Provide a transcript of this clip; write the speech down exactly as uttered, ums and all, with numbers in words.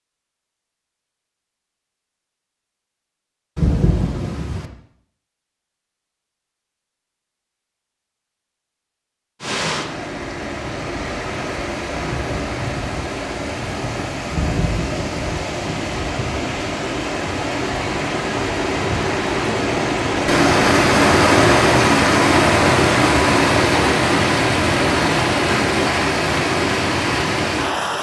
(no speech)